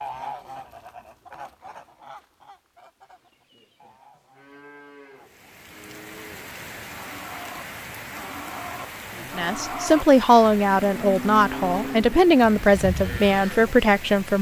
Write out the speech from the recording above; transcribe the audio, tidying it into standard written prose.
Simply hollowing out an old knothole, and depending on the presence of man for protection from